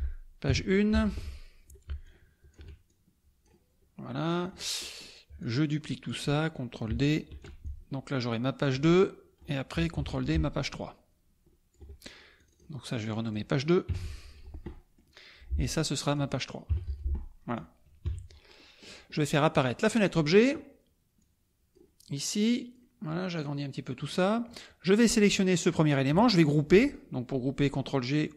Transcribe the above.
Page 1. Voilà. Je duplique tout ça, CTRL D. Donc là j'aurai ma page 2, et après CTRL D, ma page 3. Donc ça je vais renommer page 2. Et ça ce sera ma page 3. Voilà. Je vais faire apparaître la fenêtre objet. Ici, voilà, j'agrandis un petit peu tout ça. Je vais sélectionner ce premier élément, je vais grouper. Donc pour grouper, CTRL G